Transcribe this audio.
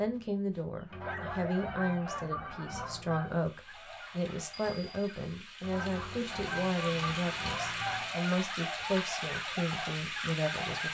Then came the door, a heavy iron-studded piece of strong oak, and it was slightly open, and as I pushed it wider in the darkness, a musty close smell came from whatever was within.